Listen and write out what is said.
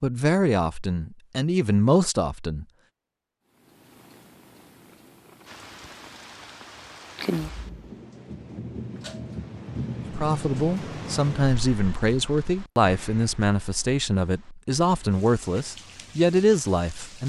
But very often, and even most often, profitable, sometimes even praiseworthy, life in this manifestation of it is often worthless, yet it is life.